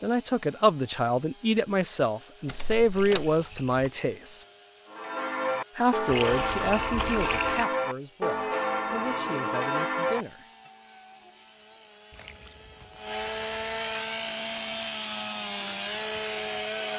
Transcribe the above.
Then I took it of the child, and eat it myself, and savory it was to my taste. Afterwards he asked me to make a cap for his boy, for which he invited me to dinner.